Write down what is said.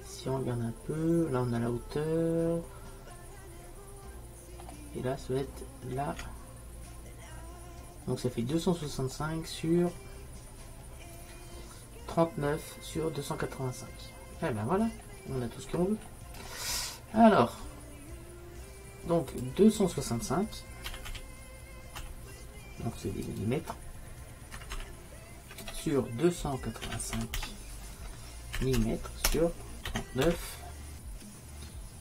Si on regarde un peu, là on a la hauteur. Et là ça va être là. Donc ça fait 265 sur 39 sur 285. Et ben voilà, on a tout ce qu'on veut. Alors, donc 265. Donc c'est des millimètres. Sur 285 mm sur 39.